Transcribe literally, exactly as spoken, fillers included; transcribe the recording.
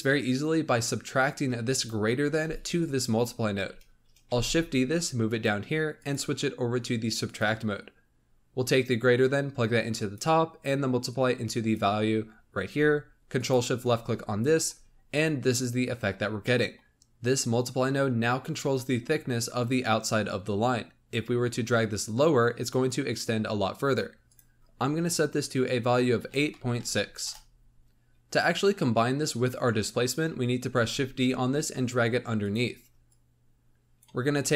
very easily by subtracting this greater than to this multiply node. I'll Shift D this, move it down here, and switch it over to the subtract mode. We'll take the greater than, plug that into the top, and the multiply into the value right here. Control Shift left click on this, and this is the effect that we're getting. This multiply node now controls the thickness of the outside of the line. If we were to drag this lower, it's going to extend a lot further. I'm going to set this to a value of eight point six. To actually combine this with our displacement, we need to press Shift D on this and drag it underneath. We're going to take